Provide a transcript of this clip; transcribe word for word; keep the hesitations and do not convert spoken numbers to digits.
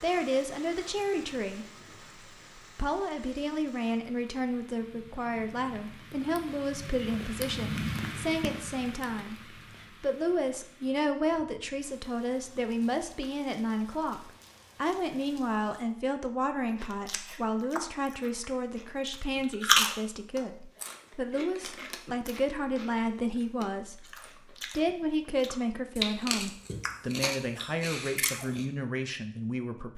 There it is, under the cherry tree. Paula obediently ran and returned with the required ladder, and helped Louis put it in position, saying at the same time, "But Louis, you know well that Teresa told us that we must be in at nine o'clock. I went meanwhile and filled the watering pot, while Louis tried to restore the crushed pansies as best he could. But Louis, like the good-hearted lad that he was, did what he could to make her feel at home. Demanded a higher rate of remuneration than we were prepared